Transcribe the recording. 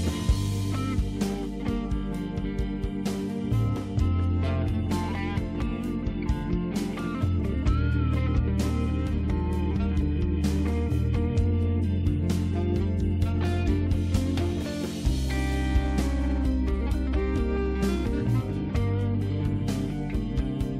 (no speech)